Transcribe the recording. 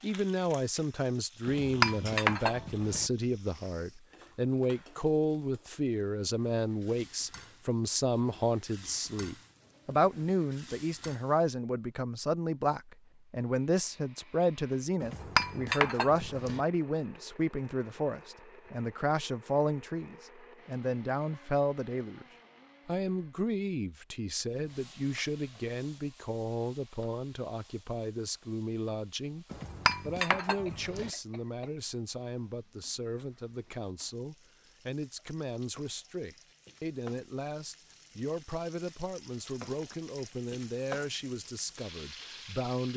Even now I sometimes dream that I am back in the city of the heart, and wake cold with fear as a man wakes from some haunted sleep. About noon the eastern horizon would become suddenly black, and when this had spread to the zenith, we heard the rush of a mighty wind sweeping through the forest, and the crash of falling trees, and then down fell the deluge. "I am grieved," he said, "that you should again be called upon to occupy this gloomy lodging. But I have no choice in the matter, since I am but the servant of the council, and its commands were strict. And at last your private apartments were broken open, and there she was discovered, bound